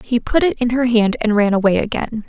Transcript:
He put it in her hand and ran away again.